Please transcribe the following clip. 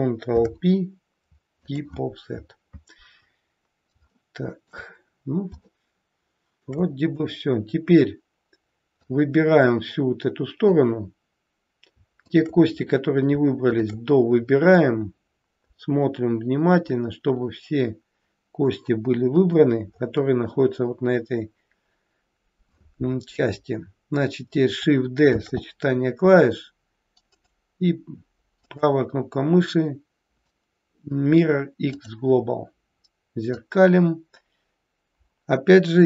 Ctrl-P и Offset. Так, ну, вроде бы все. Теперь выбираем всю вот эту сторону. Те кости, которые не выбрались, выбираем. Смотрим внимательно, чтобы все кости были выбраны, которые находятся вот на этой части. Значит, теперь Shift-D, сочетание клавиш. И правая кнопка мыши Mirror X Global. Зеркалим. Опять же,